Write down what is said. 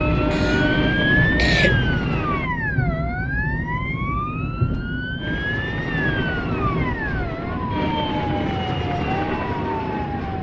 (no speech)